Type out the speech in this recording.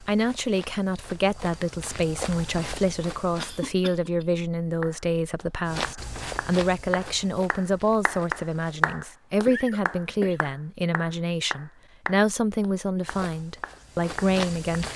I naturally cannot forget that little space in which I flitted across the field of your vision in those days of the past, and the recollection opens up all sorts of imaginings. Everything had been clear then, in imagination. Now something was undefined, like rain against